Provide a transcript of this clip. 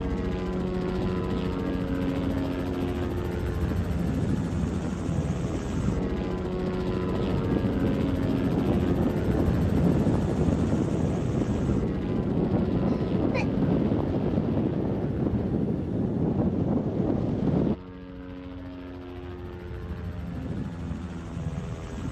(no speech)